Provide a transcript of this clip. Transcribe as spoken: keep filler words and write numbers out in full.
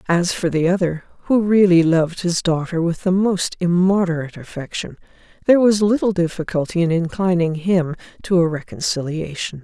As for the other, who really loved his daughter with the most immoderate affection, there was little difficulty in inclining him to a reconciliation.